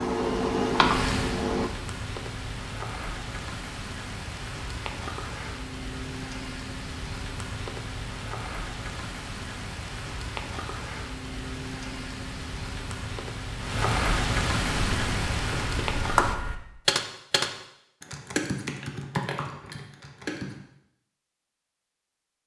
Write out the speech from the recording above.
(no speech)